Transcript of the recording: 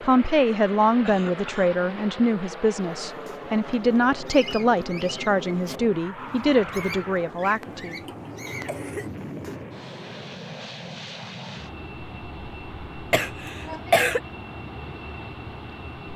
Pompey had long been with the traitor and knew his business, and if he did not take delight in discharging his duty, he did it with a degree of alacrity.